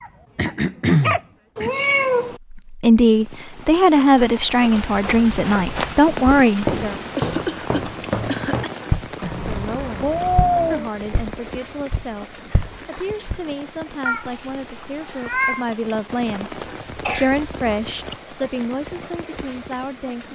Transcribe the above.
Indeed, they had a habit of straying into our dreams at night. Don't worry, sir. Tender-hearted and forgetful of self, appears to me sometimes like one of the clear brooks of my beloved land, pure and fresh, slipping noiselessly between flowered banks